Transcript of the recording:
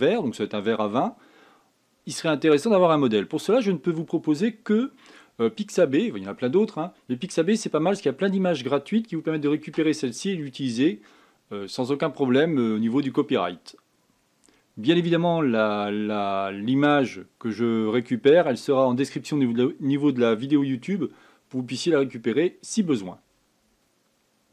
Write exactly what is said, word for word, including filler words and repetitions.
verre, donc c'est un verre à vin, il serait intéressant d'avoir un modèle. Pour cela, je ne peux vous proposer que euh, Pixabay, il y en a plein d'autres, hein. Mais Pixabay c'est pas mal parce qu'il y a plein d'images gratuites qui vous permettent de récupérer celle-ci et l'utiliser euh, sans aucun problème euh, au niveau du copyright. Bien évidemment, l'image que je récupère, elle sera en description au niveau de la vidéo YouTube pour que vous puissiez la récupérer si besoin.